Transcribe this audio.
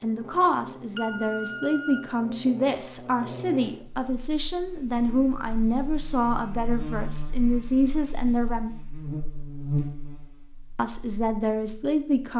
And the cause is that there is lately come to this, our city, a physician than whom I never saw a better versed in diseases and their remedies. Is that there is lately come